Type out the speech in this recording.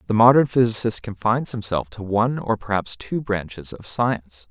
The modern physicist confines himself to one or perhaps two branches of science.